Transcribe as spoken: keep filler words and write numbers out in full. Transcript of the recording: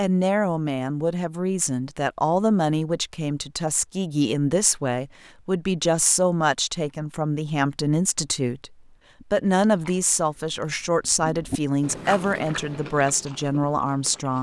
A narrow man would have reasoned that all the money which came to Tuskegee in this way would be just so much taken from the Hampton Institute. But none of these selfish or short-sighted feelings ever entered the breast of General Armstrong.